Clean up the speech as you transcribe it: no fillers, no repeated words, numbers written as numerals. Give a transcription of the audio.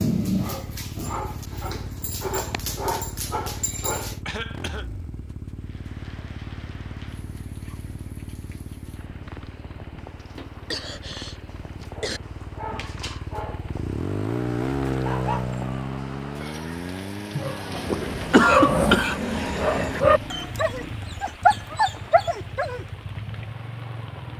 (no speech)